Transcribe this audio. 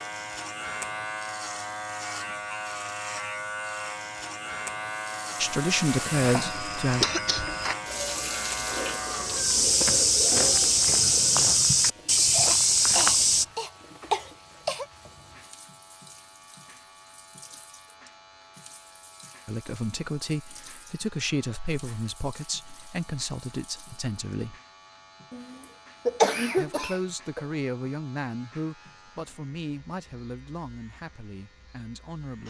Extradition declared, Jack. Relic of antiquity, he took a sheet of paper from his pockets and consulted it attentively. I have closed the career of a young man who, but for me, might have lived long and happily and honourably.